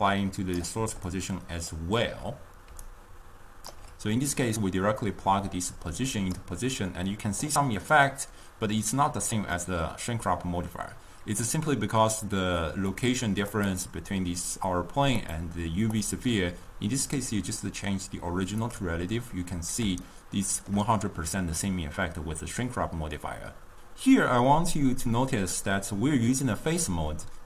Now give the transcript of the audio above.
applying to the source position as well. So in this case, we directly plug this position into position, and you can see some effect, but it's not the same as the shrink wrap modifier. It's simply because the location difference between this outer plane and the UV sphere. In this case, you just change the original to relative. You can see this 100% the same effect with the shrink wrap modifier. Here, I want you to notice that we're using a phase mode,